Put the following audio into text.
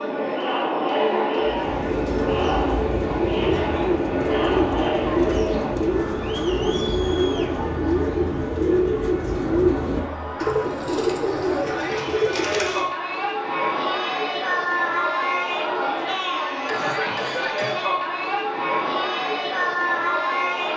(no speech)